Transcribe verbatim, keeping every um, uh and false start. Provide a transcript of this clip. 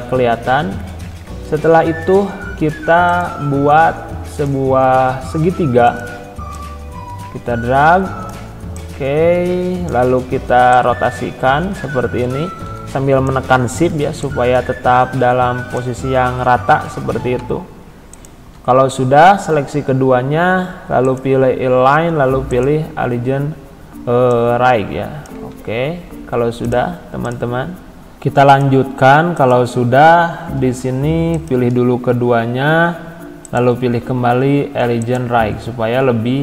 kelihatan. Setelah itu kita buat sebuah segitiga, kita drag, oke, lalu kita rotasikan seperti ini sambil menekan shift ya, supaya tetap dalam posisi yang rata seperti itu. Kalau sudah, seleksi keduanya, lalu pilih align, lalu pilih allegiance uh, right ya. Oke, kalau sudah teman-teman, kita lanjutkan. Kalau sudah, di sini pilih dulu keduanya, lalu pilih kembali allegiance right supaya lebih